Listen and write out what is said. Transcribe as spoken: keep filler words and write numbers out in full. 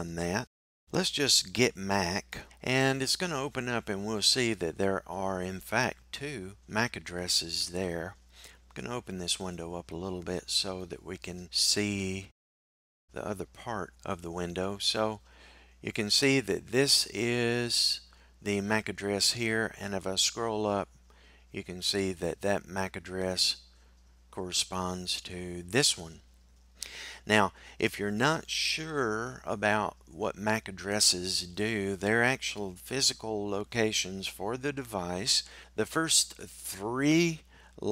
on that. Let's just get Mac, and it's going to open up and we'll see that there are in fact two Mac addresses there. I'm going to open this window up a little bit so that we can see the other part of the window. So you can see that this is the Mac address here, and if I scroll up you can see that that Mac address corresponds to this one. Now, if you're not sure about what Mac addresses do, they're actual physical locations for the device. The first three